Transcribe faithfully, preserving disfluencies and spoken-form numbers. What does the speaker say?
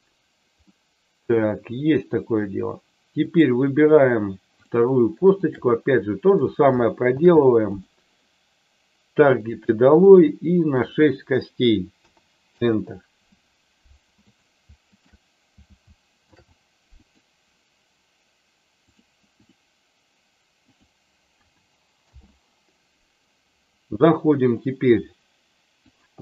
Так, есть такое дело. Теперь выбираем вторую косточку. Опять же, то же самое проделываем. Таргеты долой и на шесть костей. Enter. Заходим теперь